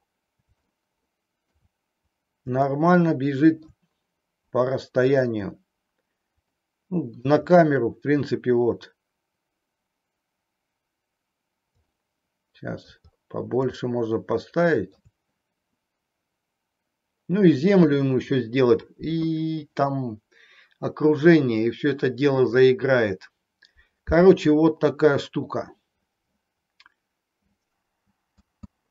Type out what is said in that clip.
Нормально бежит по расстоянию. На камеру, в принципе, вот. Сейчас побольше можно поставить. Ну и землю ему еще сделать. И там окружение. И все это дело заиграет. Короче, вот такая штука.